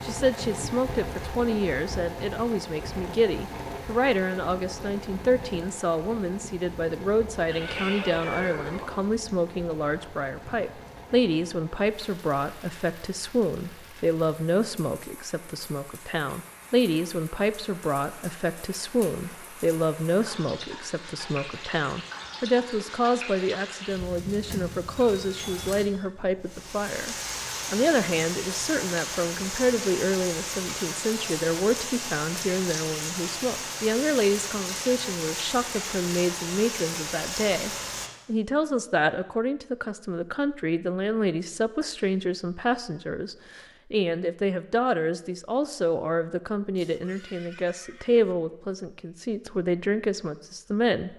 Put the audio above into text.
She said she'd smoked it for 20 years, and it always makes me giddy. The writer in August 1913 saw a woman seated by the roadside in County Down, Ireland, calmly smoking a large briar pipe. Ladies, when pipes are brought, affect to swoon. They love no smoke except the smoke of town. Ladies, when pipes are brought, affect to swoon. They love no smoke except the smoke of town. Her death was caused by the accidental ignition of her clothes as she was lighting her pipe at the fire. On the other hand, it is certain that from comparatively early in the 17th century there were to be found here and there women who smoked. The younger lady's conversation would have shocked the prim maids and matrons of that day. He tells us that, according to the custom of the country, the landladies sup with strangers and passengers, and, if they have daughters, these also are of the company to entertain the guests at table with pleasant conceits, where they drink as much as the men.